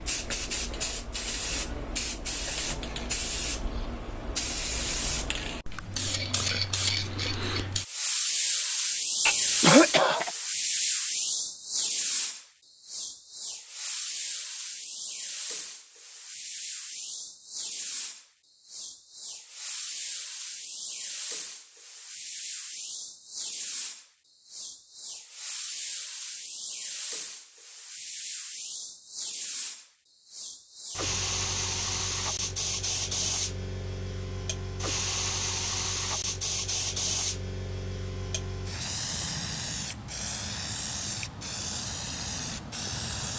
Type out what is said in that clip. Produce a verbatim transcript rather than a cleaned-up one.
(no speech)